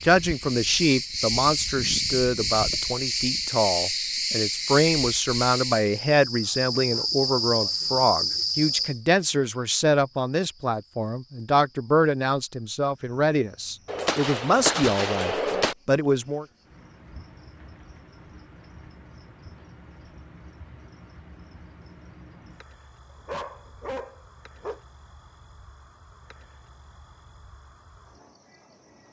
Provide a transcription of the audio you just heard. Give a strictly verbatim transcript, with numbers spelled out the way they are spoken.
Judging from the sheep, the monster stood about twenty feet tall, and its frame was surmounted by a head resembling an overgrown frog. Huge condensers were set up on this platform, and Doctor Bird announced himself in readiness. It was musky, all right, but it was more